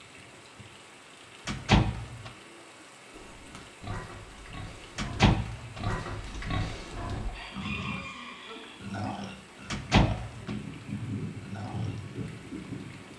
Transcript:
(no speech)